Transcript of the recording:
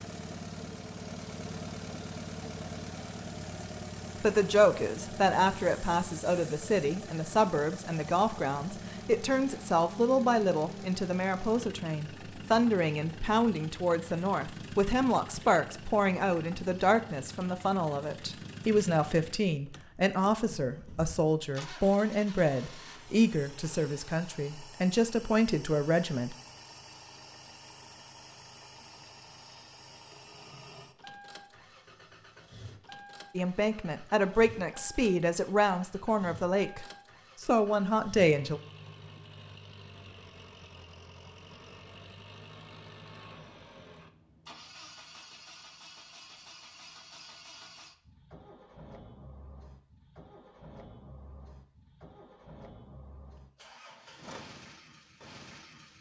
But the joke is that after it passes out of the city and the suburbs and the golf grounds, it turns itself little by little into the Mariposa train, thundering and pounding towards the north, with hemlock sparks pouring out into the darkness from the funnel of it. He was now 15, an officer, a soldier, born and bred, eager to serve his country, and just appointed to a regiment. The embankment at a breakneck speed as it rounds the corner of the lake. So one hot day in July,